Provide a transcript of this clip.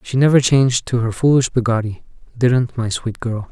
She never changed to her foolish Bugatti, didn't my sweet girl.